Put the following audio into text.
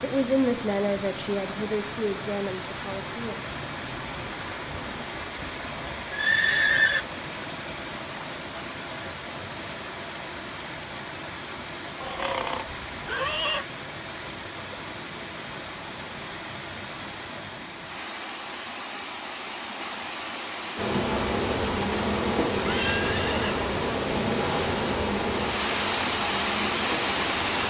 It was in this manner that she had hitherto examined the Colosseum.